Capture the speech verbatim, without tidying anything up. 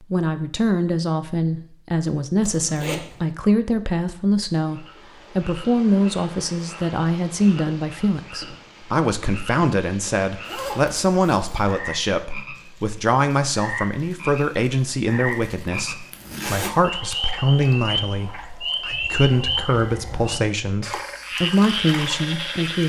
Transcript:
When I returned as often as it was necessary, I cleared their path from the snow and performed those offices that I had seen done by Felix. I was confounded and said, "Let someone else pilot the ship," withdrawing myself from any further agency in their wickedness. My heart was pounding mightily. I couldn't curb its pulsations. Of my creation and creation.